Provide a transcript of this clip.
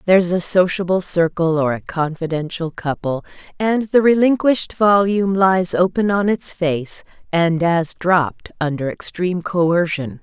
There's a sociable circle or a confidential couple, and the relinquished volume lies open on its face and as dropped under extreme coercion.